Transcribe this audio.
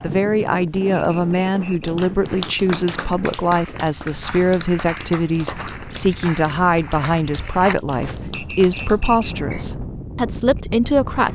The very idea of a man who deliberately chooses public life as the sphere of his activities, seeking to hide behind his private life, is preposterous. Had slipped into a crack